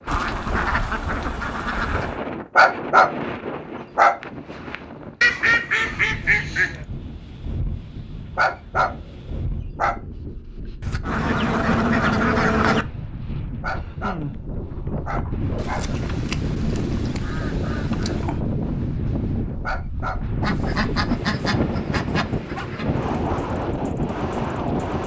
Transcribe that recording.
(no speech)